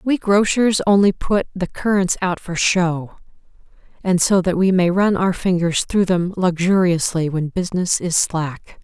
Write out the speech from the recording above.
We grocers only put the currants out for show, and so that we may run our fingers through them luxuriously when business is slack.